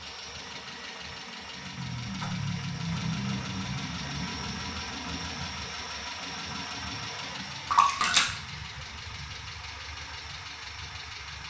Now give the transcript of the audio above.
(no speech)